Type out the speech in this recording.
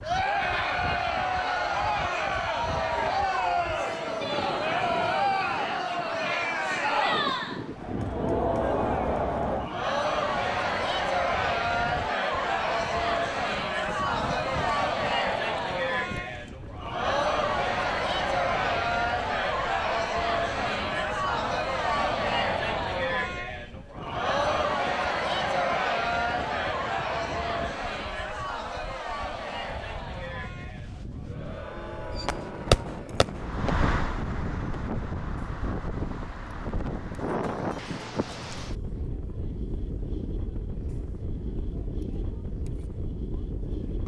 (no speech)